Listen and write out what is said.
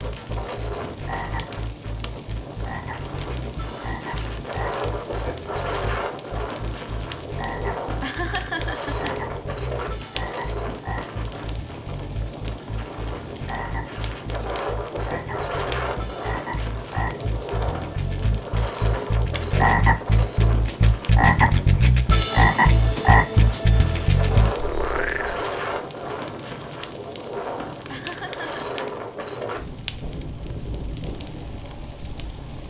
(no speech)